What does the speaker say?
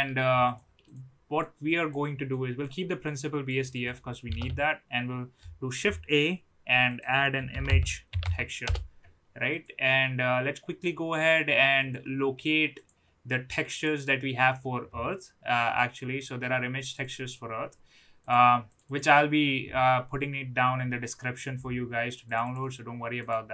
And what we are going to do is we'll keep the principal BSDF because we need that, and we'll do Shift A and add an image texture, right? And let's quickly go ahead and locate the textures that we have for Earth actually. So there are image textures for Earth, which I'll be putting it down in the description for you guys to download, so don't worry about that.